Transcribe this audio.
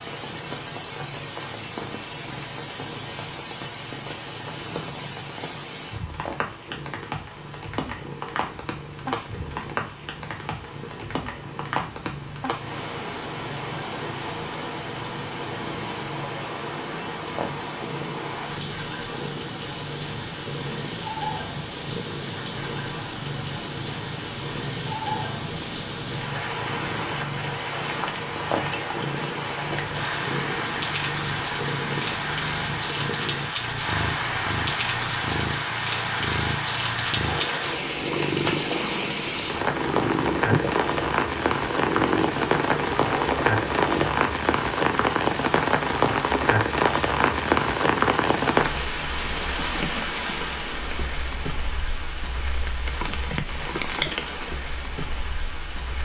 (no speech)